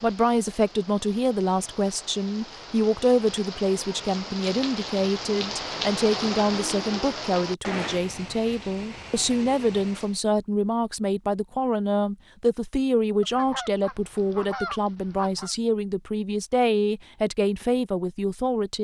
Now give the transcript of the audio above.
But Bryce affected not to hear the last question. He walked over to the place which Campany had indicated, and taking down the second book carried it to an adjacent table. It was soon evident from certain remarks made by the coroner that the theory which Archdale had put forward at the club in Bryce's hearing the previous day had gained favour with the authorities.